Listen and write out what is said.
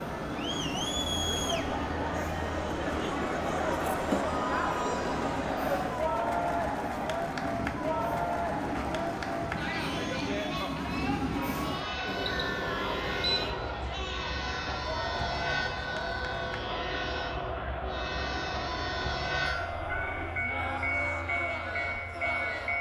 (no speech)